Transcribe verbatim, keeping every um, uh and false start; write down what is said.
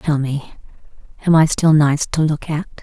Tell me, am I still nice to look at?